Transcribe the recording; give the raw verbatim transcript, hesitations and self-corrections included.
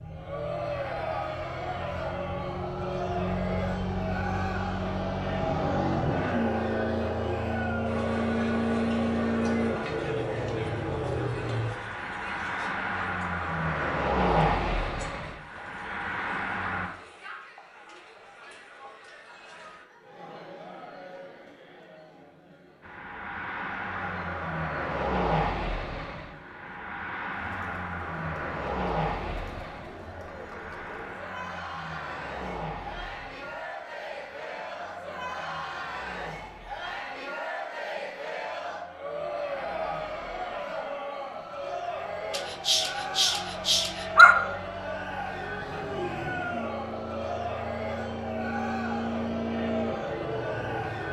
(no speech)